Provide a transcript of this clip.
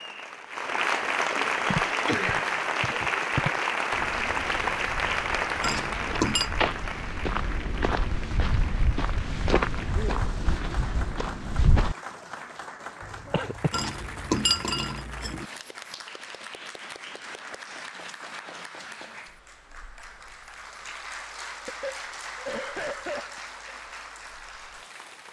(no speech)